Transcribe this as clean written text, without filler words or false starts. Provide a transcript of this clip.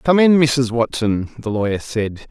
"Come in, Mrs. Watson," the lawyer said.